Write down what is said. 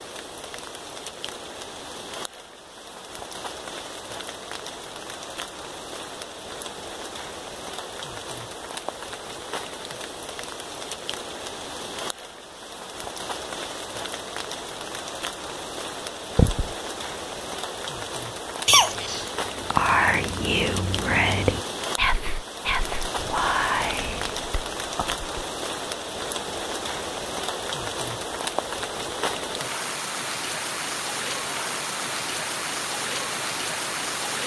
Are you ready? F wide open.